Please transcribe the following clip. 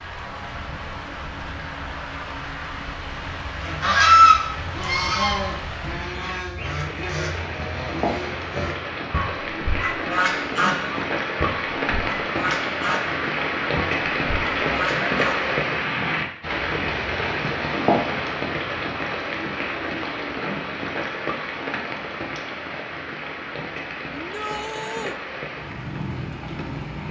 No!